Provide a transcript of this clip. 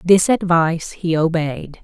This advice he obeyed.